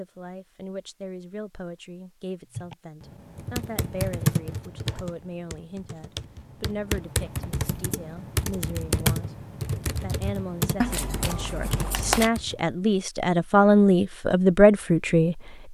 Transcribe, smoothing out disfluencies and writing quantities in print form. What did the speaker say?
of life, in which there is real poetry, gave itself vent. Not that barren grief which the poet may only hint at, but never depict in its detail, misery and want. That animal necessity, in short, to snatch, at least, at a fallen leaf of the breadfruit tree,